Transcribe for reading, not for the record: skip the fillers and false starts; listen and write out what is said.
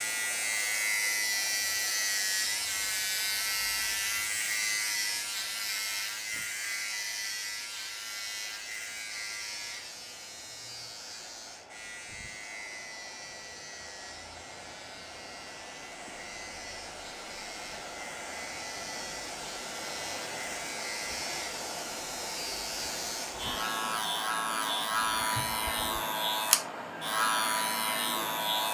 (no speech)